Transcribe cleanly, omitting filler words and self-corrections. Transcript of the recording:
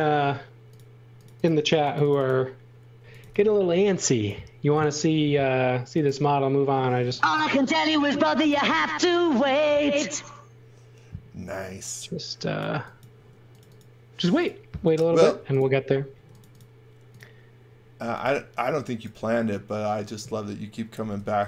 in the chat who are getting a little antsy. You want to see this model move on? All I can tell you is, brother, you have to wait. Nice. Just wait a little bit, and we'll get there. I don't think you planned it, but I just love that you keep coming back